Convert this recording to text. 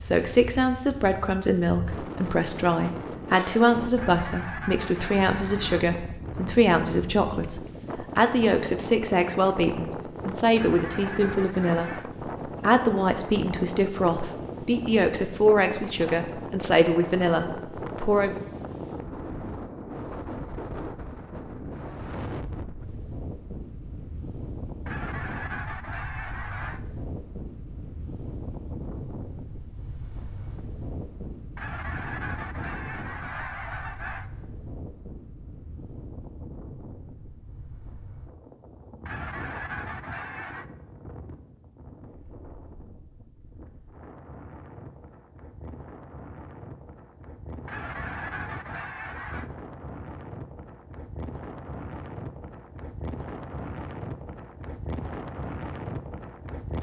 Soak 6 ounces of breadcrumbs in milk and press dry. Add 2 ounces of butter mixed with 3 ounces of sugar and 3 ounces of chocolate. Add the yolks of 6 eggs well beaten and flavour with a teaspoonful of vanilla. Add the whites beaten to a stiff froth. Beat the yolks of 4 eggs with sugar and flavour with vanilla. Pour over.